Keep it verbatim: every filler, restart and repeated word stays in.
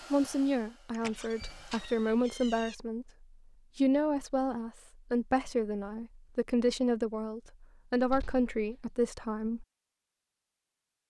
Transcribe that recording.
"Monseigneur," I answered, after a moment's embarrassment, "you know as well as, and better than I, the condition of the world, and of our country at this time."